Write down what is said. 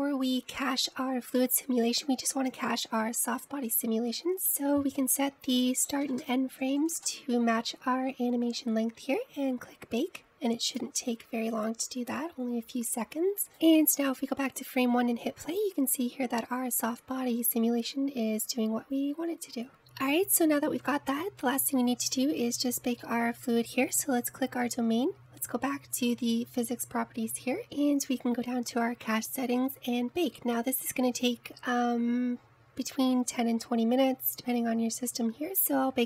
Before we cache our fluid simulation, we just want to cache our soft body simulation. So we can set the start and end frames to match our animation length here and click bake. And it shouldn't take very long to do that, only a few seconds. And so now if we go back to frame 1 and hit play, you can see here that our soft body simulation is doing what we want it to do. Alright, so now that we've got that, the last thing we need to do is just bake our fluid here. So let's click our domain. Let's go back to the physics properties here, and we can go down to our cache settings and bake. Now this is going to take between 10 and 20 minutes depending on your system here, so I'll bake